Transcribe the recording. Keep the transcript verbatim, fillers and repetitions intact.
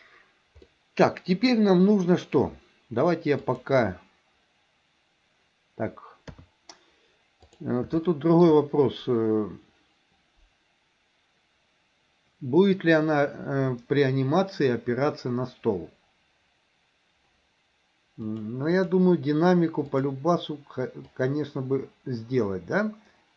Так, теперь нам нужно что? Давайте я пока... Так, тут, тут другой вопрос. Будет ли она при анимации опираться на стол? Но я думаю, динамику по любасу, конечно, бы сделать, да?